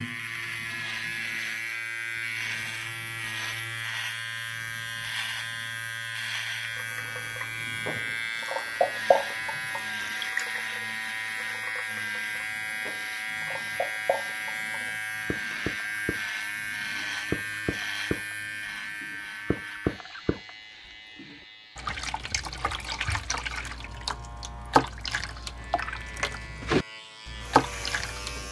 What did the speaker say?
(no speech)